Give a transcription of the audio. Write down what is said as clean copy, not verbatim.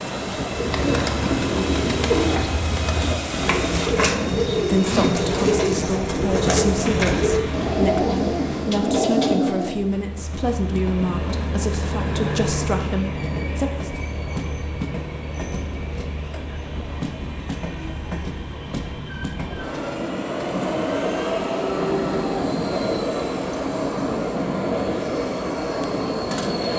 Then stopped to hoist a store to purchase some cigarettes. Ned Land, and after smoking for a few minutes, pleasantly remarked, as if the fact had just struck him, "Six."